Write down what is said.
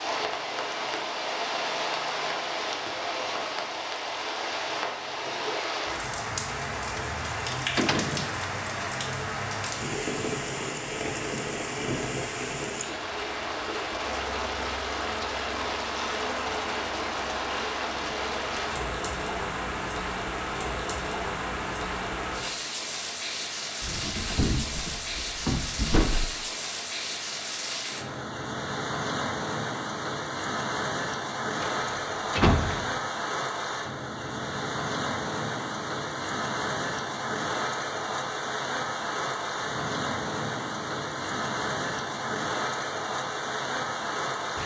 (no speech)